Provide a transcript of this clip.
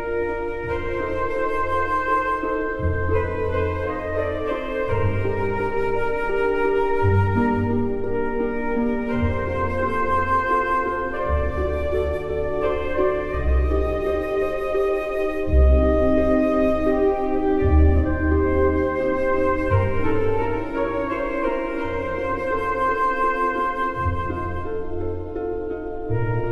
(no speech)